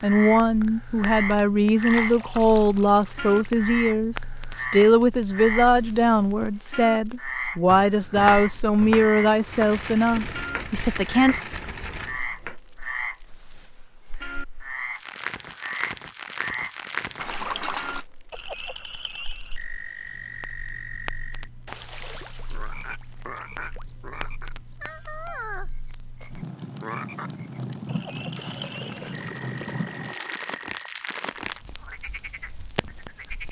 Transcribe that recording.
and one who had by reason of the cold lost both his ears, still with his visage downward, said, "Why dost thou so mirror thyself in us?" He set the candle.